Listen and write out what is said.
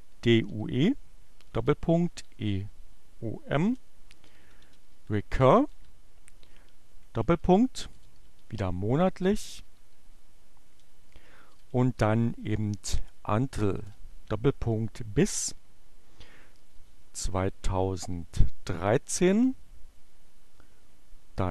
DUE Doppelpunkt EOM Recur Doppelpunkt wieder monatlich und dann eben until Doppelpunkt bis 2013